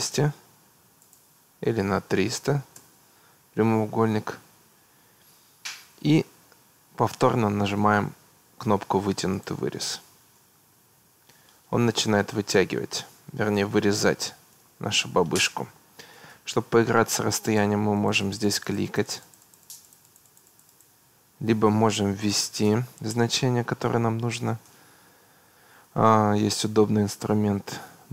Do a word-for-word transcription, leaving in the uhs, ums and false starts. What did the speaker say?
двести или на триста прямоугольник. И повторно нажимаем кнопку «Вытянутый вырез». Он начинает вытягивать, вернее вырезать нашу бабушку. Чтобы поиграть с расстоянием, мы можем здесь кликать. Либо можем ввести значение, которое нам нужно. А, есть удобный инструмент